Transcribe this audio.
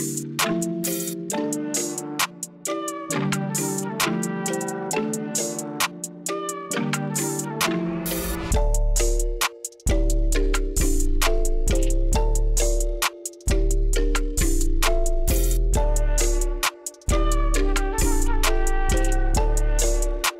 (no speech)